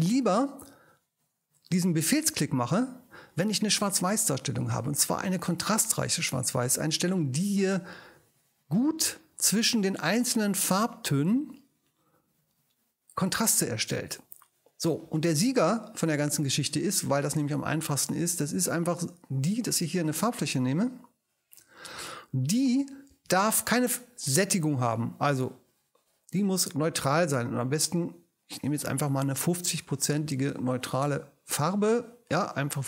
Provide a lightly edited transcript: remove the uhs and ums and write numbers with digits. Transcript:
lieber diesen Befehlsklick mache, wenn ich eine Schwarz-Weiß-Darstellung habe. Und zwar eine kontrastreiche Schwarz-Weiß-Einstellung, die hier gut zwischen den einzelnen Farbtönen Kontraste erstellt. So, und der Sieger von der ganzen Geschichte ist, weil das nämlich am einfachsten ist, das ist einfach dass ich hier eine Farbfläche nehme. Die darf keine Sättigung haben. Also die muss neutral sein. Und am besten, ich nehme jetzt einfach mal eine 50-prozentige neutrale Farbe. Ja, einfach